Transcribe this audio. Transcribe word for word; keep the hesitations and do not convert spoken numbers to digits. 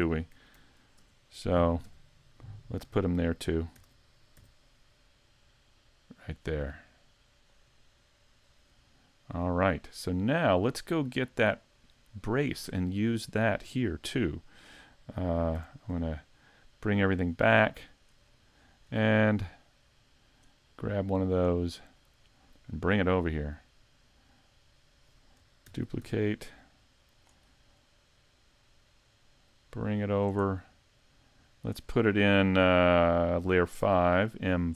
do we? So let's put them there too. Right there. All right, so now let's go get that brace and use that here too. Uh, I'm going to bring everything back and grab one of those and bring it over here. Duplicate. Bring it over. Let's put it in uh, layer five, M